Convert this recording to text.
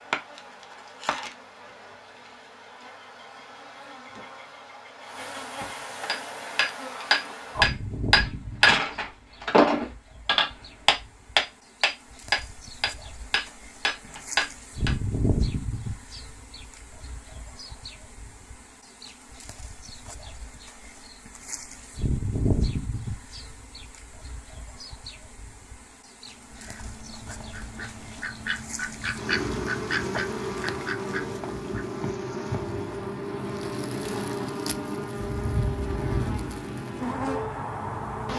(no speech)